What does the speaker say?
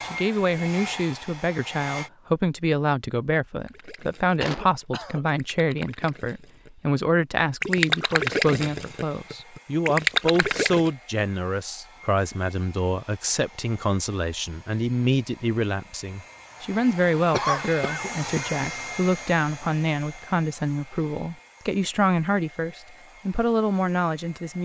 She gave away her new shoes to a beggar child, hoping to be allowed to go barefoot, but found it impossible to combine charity and comfort, and was ordered to ask leave before disposing of her clothes. "You are both so generous," cries Madame Dor, accepting consolation, and immediately relapsing. "She runs very well for a girl," answered Jack, who looked down upon Nan with condescending approval. "Get you strong and hearty first, and put a little more knowledge into this